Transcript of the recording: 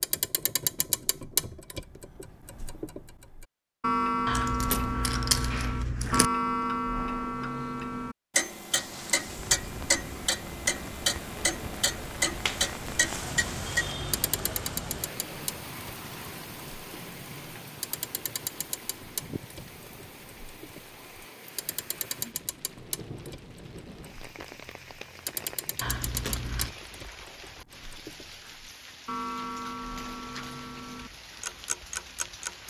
(no speech)